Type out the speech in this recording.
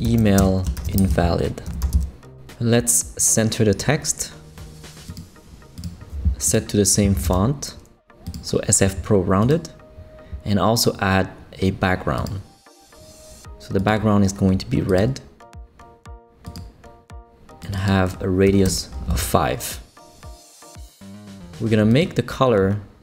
email invalid. Let's center the text, set to the same font, so SF Pro rounded, and also add a background. So the background is going to be red and have a radius of 5. We're gonna make the color